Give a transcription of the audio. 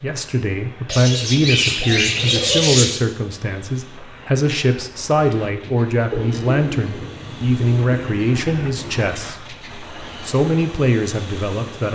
Yesterday, the planet Venus appeared under similar circumstances as a ship's sidelight or Japanese lantern. Evening recreation is chess. So many players have developed that